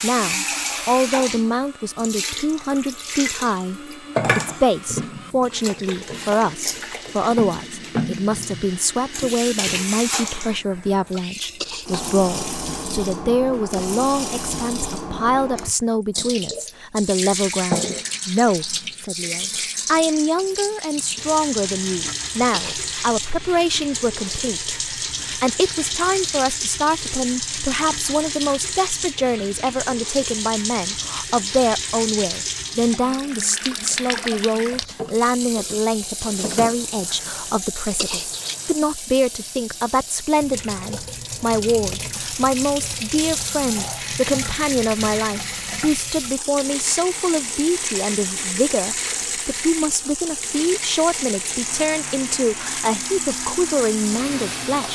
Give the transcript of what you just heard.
Now, although the mount was under 200 feet high, its base, fortunately for us, for otherwise it must have been swept away by the mighty pressure of the avalanche, was broad, so that there was a long expanse of piled-up snow between us and the level ground. "No," said Leo. "I am younger and stronger than you." Now, our preparations were complete, and it was time for us to start upon perhaps one of the most desperate journeys ever undertaken by men of their own will. Then down the steep slope we rolled, landing at length upon the very edge of the precipice. I could not bear to think of that splendid man, my ward, my most dear friend, the companion of my life, who stood before me so full of beauty and of vigor, but who must within a few short minutes be turned into a heap of quivering mangled flesh.